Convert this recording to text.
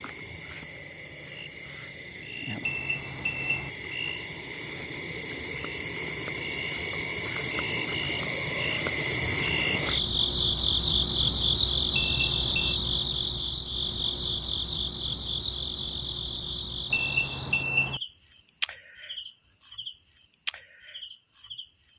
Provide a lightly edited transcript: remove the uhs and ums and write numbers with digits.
(no speech)